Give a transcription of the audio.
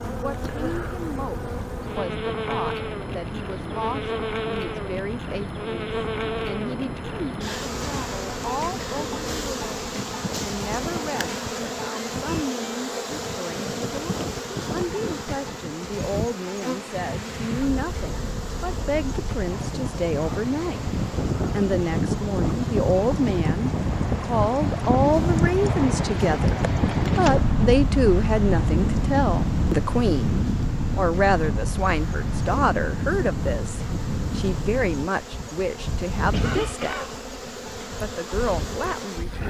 What pained him most was the thought that he was lost in its very faithfulness, and he determined to travel all over the world and never rest till he found some means of restoring to the Lord. On being questioned, the old man said he knew nothing, but begged the prince to stay overnight. And the next morning the old man called all the ravens together, but they too had nothing to tell. The queen, or rather the swineherd's daughter, heard of this. She very much wished to have the distaff, but the girl flatly refused.